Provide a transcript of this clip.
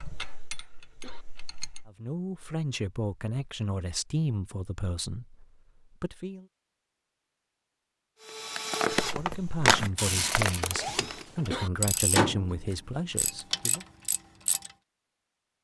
Have no friendship or connection or esteem for the person, but feel or a compassion for his pains, and a congratulation with his pleasures.